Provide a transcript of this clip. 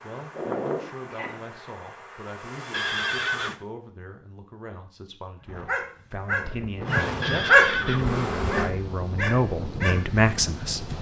"Well, I'm not sure about what I saw, but I believe it would be a good thing to go over there and look around," said Spotted Deer. Valentinian had just been murdered by a Roman noble named Maximus.